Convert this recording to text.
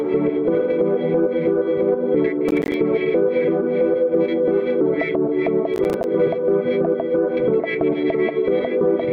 (no speech)